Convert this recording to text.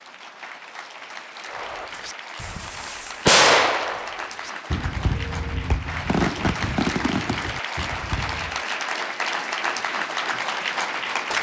(no speech)